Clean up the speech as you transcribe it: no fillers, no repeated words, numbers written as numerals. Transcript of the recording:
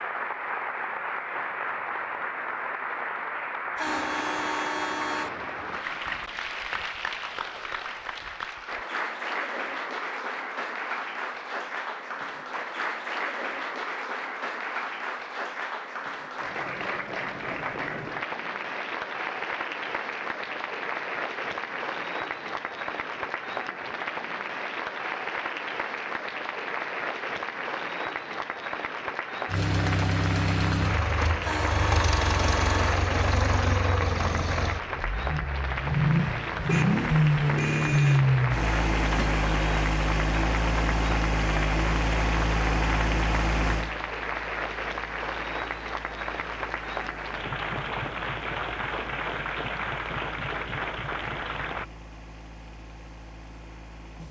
(no speech)